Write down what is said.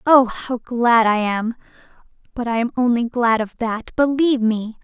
Oh, how glad I am! But I am only glad of that, believe me.